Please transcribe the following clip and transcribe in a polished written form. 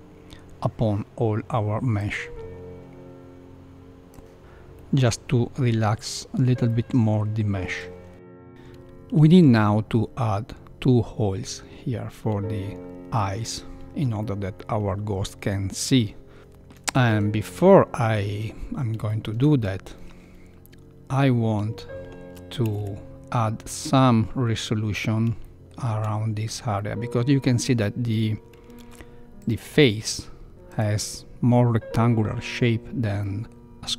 upon all our mesh, just to relax a little bit more the mesh. We need now to add 2 holes here for the eyes in order that our ghost can see. And before I'm going to do that, I want to add some resolution around this area, because you can see that the face has more rectangular shape than a